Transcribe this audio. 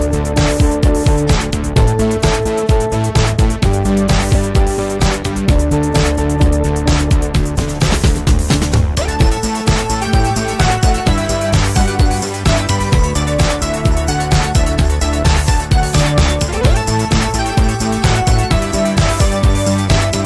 (no speech)